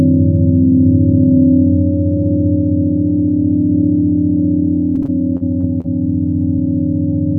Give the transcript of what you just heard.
(no speech)